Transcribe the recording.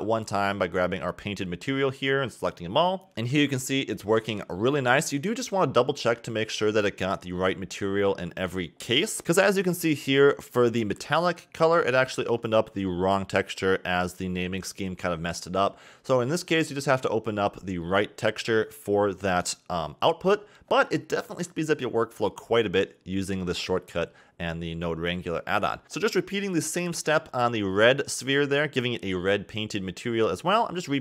one time by grabbing our painted material here and selecting them all. And here you can see it's working really nice. You do just want to double check to make sure that it got the right material in every case, because as you can see here for the metallic color, it actually opened up the wrong texture as the naming scheme kind of messed it up. So in this case, you just have to open up the right texture for that output, but it definitely speeds up your workflow quite a bit using this shortcut and the Node Wrangler add-on. So just repeating the same step on the red sphere there, giving it a red painted material as well. I'm just